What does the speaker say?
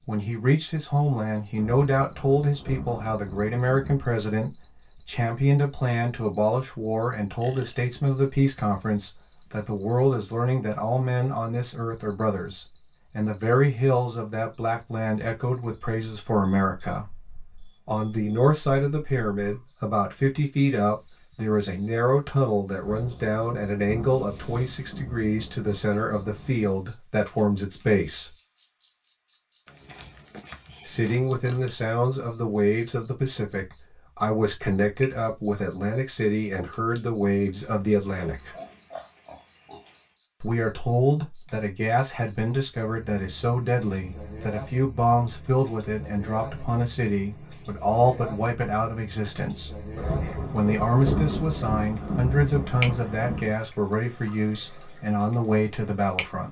When he reached his homeland, he no doubt told his people how the great American president championed a plan to abolish war and told the statesmen of the peace conference that the world is learning that all men on this earth are brothers, and the very hills of that black land echoed with praises for America. On the north side of the pyramid, about 50 feet up, there is a narrow tunnel that runs down at an angle of 26 degrees to the center of the field that forms its base. Sitting within the sounds of the waves of the Pacific, I was connected up with Atlantic City and heard the waves of the Atlantic. We are told that a gas had been discovered that is so deadly that a few bombs filled with it and dropped upon a city would all but wipe it out of existence. When the armistice was signed, hundreds of tons of that gas were ready for use and on the way to the battlefront.